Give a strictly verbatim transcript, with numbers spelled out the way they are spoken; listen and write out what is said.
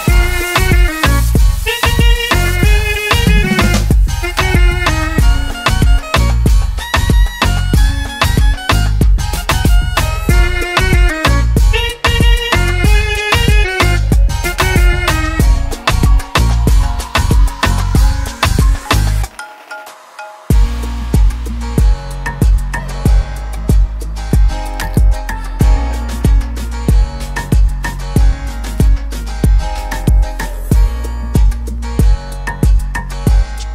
(no speech)